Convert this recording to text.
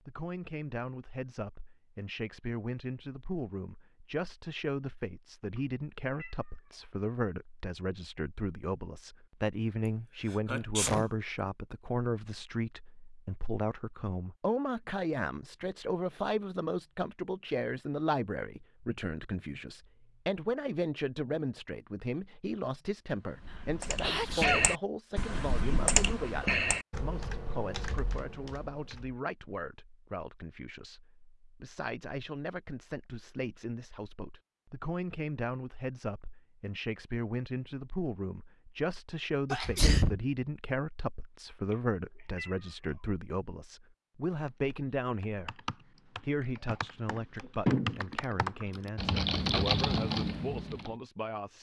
The coin came down with heads up, and Shakespeare went into the pool room just to show the fates that he didn't care a tuppence for the verdict as registered through the obelus. That evening, she went into a barber's shop at the corner of the street and pulled out her comb. Omar Khayyam stretched over 5 of the most comfortable chairs in the library, returned Confucius. And when I ventured to remonstrate with him, he lost his temper and said I spoiled the whole 2nd volume of the Rubaiyat. Most poets prefer to rub out the right word, growled Confucius. Besides, I shall never consent to slates in this houseboat. The coin came down with heads up, and Shakespeare went into the pool room just to show the fates that he didn't care a tuppence for the verdict as registered through the obelus. We'll have bacon down here. Here he touched an electric button, and Karen came in answer. However, has been forced upon us by our